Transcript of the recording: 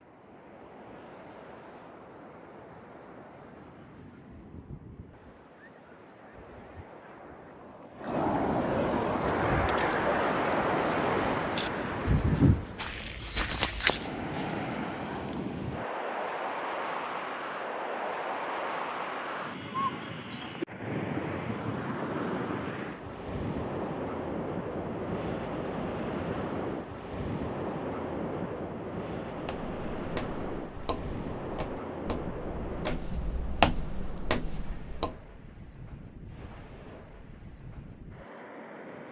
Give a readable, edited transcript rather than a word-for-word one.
(no speech)